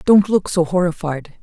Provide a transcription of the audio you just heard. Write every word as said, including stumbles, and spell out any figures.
Don't look so horrified.